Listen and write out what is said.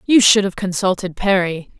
You should have consulted Perry.